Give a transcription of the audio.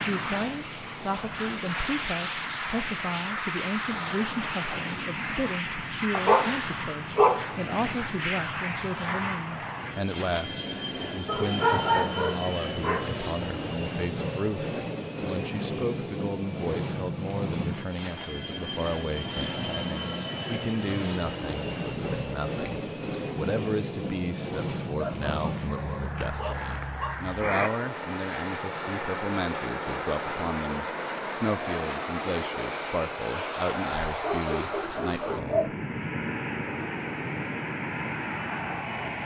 whose friends, Sophocles and Plutarch, testify to the ancient Grecian customs of spitting to cure and to curse, and also to bless when children were named. And at last, his twin sister, Mahala, who looked upon her from the face of Ruth. When she spoke, the golden voice held more than returning echoes of the faraway faint chimings. We can do nothing but nothing. Whatever is to be steps forth now from the womb of destiny. Another hour, and their amethysty purple mantles will drop upon them. Snowfields and glaciers sparkle out in irised beauty. Nightfall.